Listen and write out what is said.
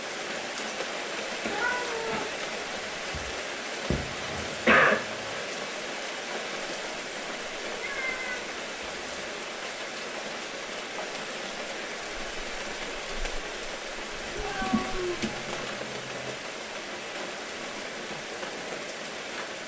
(no speech)